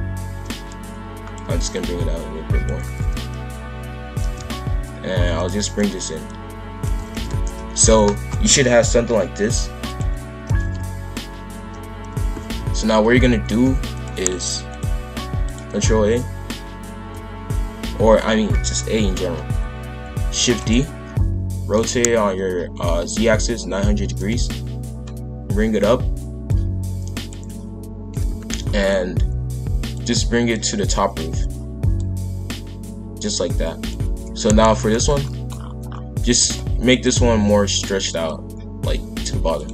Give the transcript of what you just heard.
I'm just gonna bring it out a little bit more, and I'll just bring this in. So you should have something like this. So now what you're gonna do is Control A, or I mean just A in general. Shift D, rotate it on your Z-axis 900 degrees, bring it up, and just bring it to the top roof, just like that. So now for this one, just make this one more stretched out, like to the bottom.